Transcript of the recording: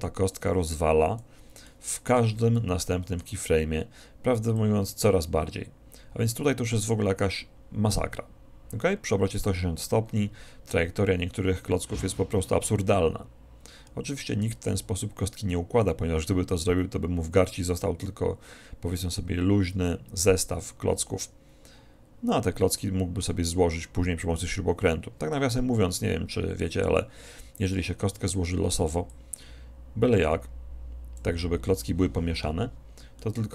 ta kostka rozwala w każdym następnym keyframe'ie, prawdę mówiąc coraz bardziej. A więc tutaj to już jest w ogóle jakaś masakra. Okay? Przy obrocie 180 stopni trajektoria niektórych klocków jest po prostu absurdalna. Oczywiście nikt w ten sposób kostki nie układa, ponieważ gdyby to zrobił, to by mu w garści został tylko, powiedzmy sobie, luźny zestaw klocków. No a te klocki mógłby sobie złożyć później przy pomocy śrubokrętu. Tak nawiasem mówiąc, nie wiem czy wiecie, ale jeżeli się kostkę złoży losowo, byle jak, tak żeby klocki były pomieszane, to tylko